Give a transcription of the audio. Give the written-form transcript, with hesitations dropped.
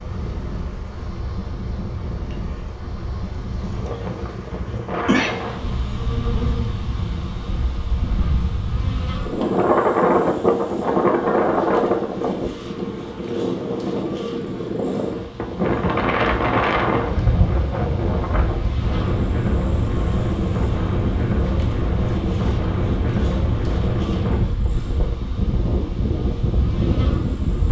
(no speech)